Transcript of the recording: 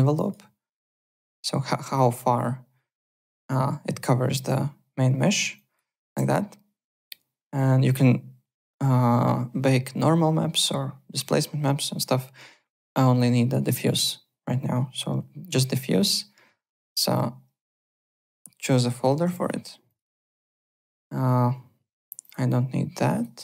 envelope. So how far it covers the main mesh, like that. And you can bake normal maps or displacement maps and stuff. I only need the diffuse right now, so just diffuse. So choose a folder for it. I don't need that.